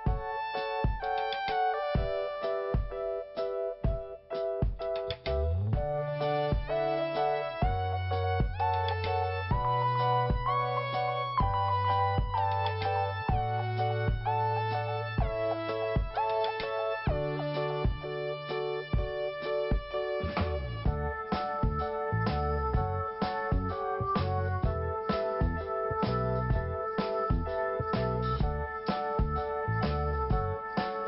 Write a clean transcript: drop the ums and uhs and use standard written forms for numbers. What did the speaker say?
(no speech)